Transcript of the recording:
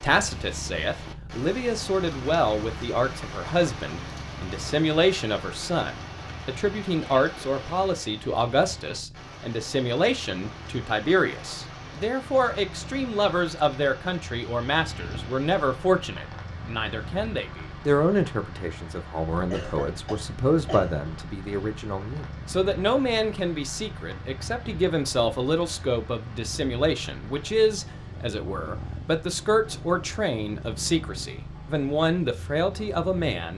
Tacitus saith, Livia sorted well with the arts of her husband, in dissimulation of her son, attributing arts or policy to Augustus, and dissimulation to Tiberius. Therefore, extreme lovers of their country or masters were never fortunate, neither can they be. Their own interpretations of Homer and the poets were supposed by them to be the original meaning. So that no man can be secret, except he give himself a little scope of dissimulation, which is, as it were, but the skirts or train of secrecy. Even one, the frailty of a man,